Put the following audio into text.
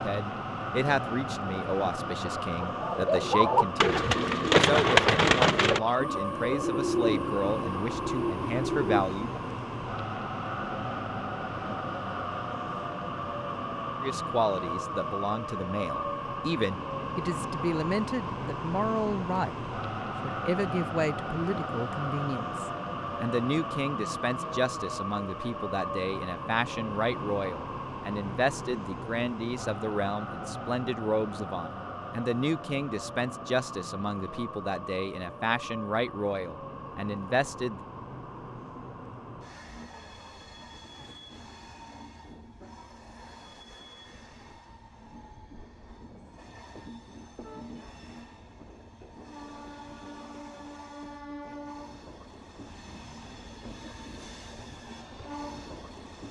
head, it hath reached me, O auspicious king, that the sheikh continued. So if anyone be large in praise of a slave girl and wish to enhance her value, various qualities that belong to the male, even it is to be lamented that moral right should ever give way to political convenience. And the new king dispensed justice among the people that day in a fashion right royal, and invested the grandees of the realm in splendid robes of honor. And the new king dispensed justice among the people that day in a fashion right royal, and invested